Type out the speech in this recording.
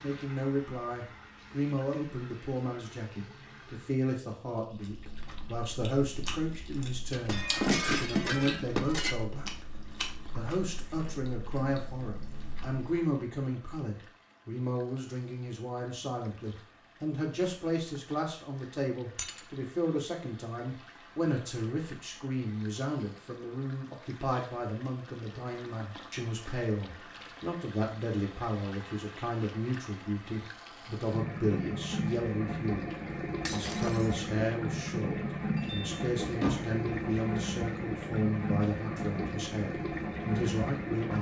Making no reply, Grimaud opened the poor man's jacket to feel if the heart beat, whilst the host approached in his turn. In a moment they both fell back, the host uttering a cry of horror, and Grimaud becoming pallid. Grimaud was drinking his wine silently, and had just placed his glass on the table to be filled a second time, when a terrific scream resounded from the room occupied by the monk and the dying man. She was pale, not of that deadly pallor which is a kind of neutral beauty, but of a bilious, yellow hue. His colourless hair was short, and scarcely extended beyond the circle formed by the hat round his head, and his light blue